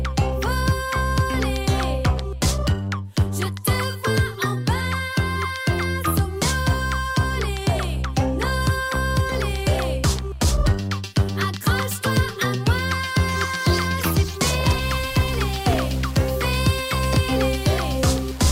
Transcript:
(no speech)